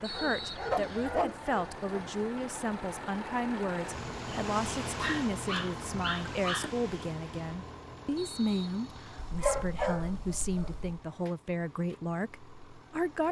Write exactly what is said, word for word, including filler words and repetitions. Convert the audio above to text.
The hurt that Ruth had felt over Julia Semple's unkind words had lost its keenness in Ruth's mind ere school began again. "Please, ma'am," whispered Helen, who seemed to think the whole affair a great lark, "our guardian